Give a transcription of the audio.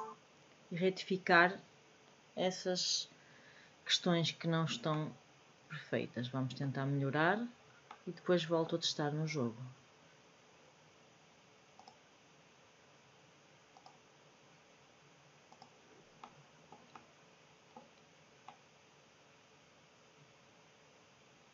e retificar essas questões que não estão perfeitas. Vamos tentar melhorar e depois volto a testar no jogo.